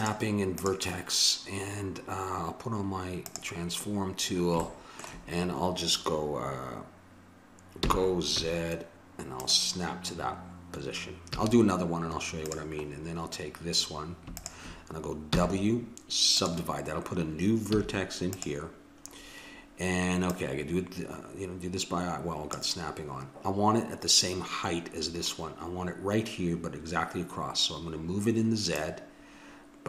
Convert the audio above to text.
mapping and vertex, and I'll put on my transform tool, and I'll just go Z, and I'll snap to that position. I'll do another one and I'll show you what I mean, and then I'll take this one and I'll go W, subdivide that. I'll put a new vertex in here, and okay, I can do it, do this by eye. Well, I've got snapping on. I want it at the same height as this one. I want it right here, but exactly across. So I'm going to move it in the Z,